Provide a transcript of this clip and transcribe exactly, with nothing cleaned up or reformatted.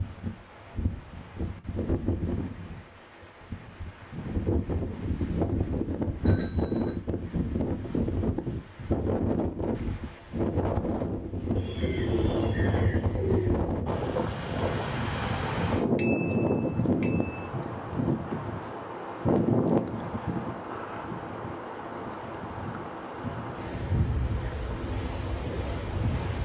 (no speech)